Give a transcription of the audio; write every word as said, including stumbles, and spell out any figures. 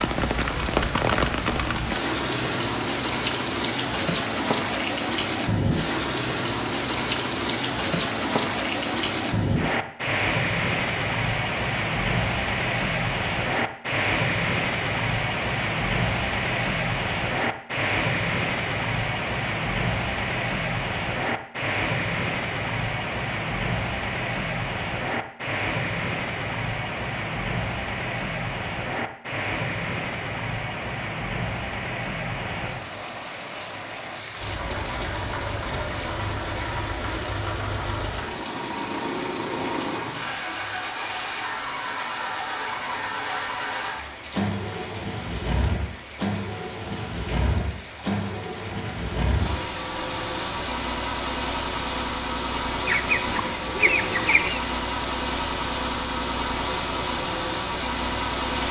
(no speech)